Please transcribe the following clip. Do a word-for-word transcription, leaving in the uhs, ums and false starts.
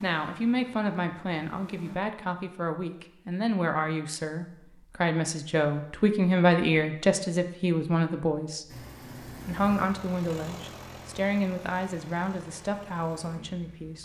Now, if you make fun of my plan, I'll give you bad coffee for a week. And then where are you, sir? Cried Missus Joe, tweaking him by the ear, just as if he was one of the boys, and hung onto the window ledge, staring in with eyes as round as the stuffed owls on the chimney piece.